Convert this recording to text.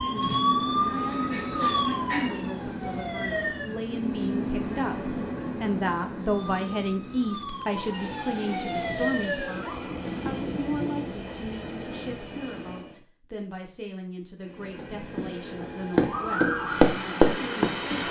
I understood only what the boulevards lay in being picked up, and that, though by heading east I should be clinging to the stormy parts, I was more likely to meet with a ship hereabouts than by sailing into the great desolation of the north west. During the first